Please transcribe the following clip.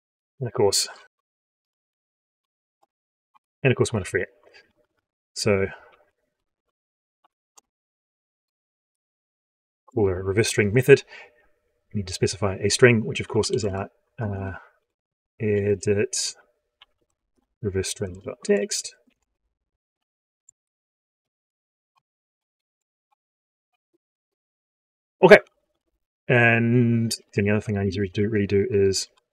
And of course I'm going to free it. So call a reverse string method. We need to specify a string, which of course is our edit reverse string.text. Okay, and then the other thing I need to really do is